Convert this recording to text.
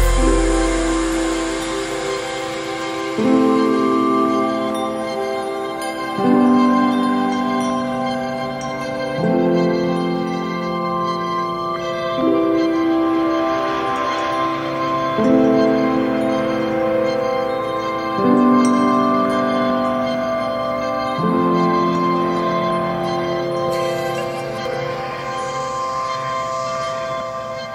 (no speech)